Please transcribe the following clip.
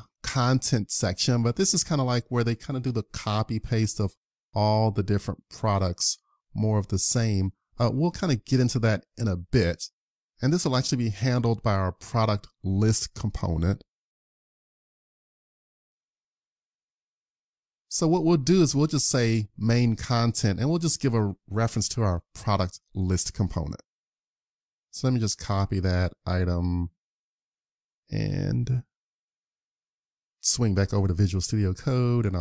content section, but this is kind of like where they kind of do the copy paste of all the different products, more of the same. We'll kind of get into that in a bit. And this will actually be handled by our product list component. So what we'll do is we'll just say main content, and we'll just give a reference to our product list component. So let me just copy that item and swing back over to Visual Studio Code, and